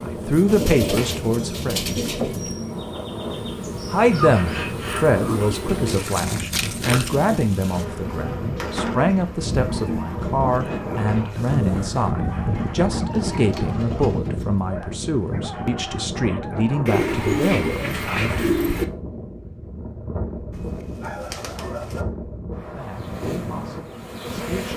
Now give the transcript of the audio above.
I threw the papers towards Fred. "Hide them!" Fred was quick as a flash, and grabbing them off the ground, sprang up the steps of my car and ran inside, just escaping a bullet from my pursuers. Reached a street leading back to the railroad.